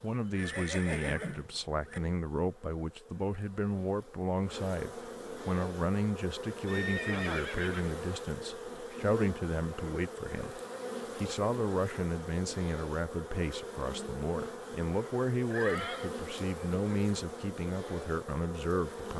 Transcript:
One of these was in the act of slackening the rope by which the boat had been warped alongside, when a running, gesticulating figure appeared in the distance, shouting to them to wait for him. He saw the Russian advancing at a rapid pace across the moor, and look where he would, he perceived no means of keeping up with her unobserved upon